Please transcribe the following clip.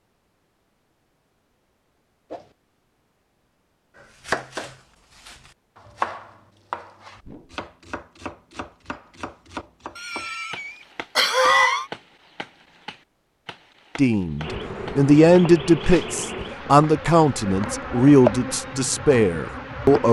In the end, it depicts on the countenance wielded despair.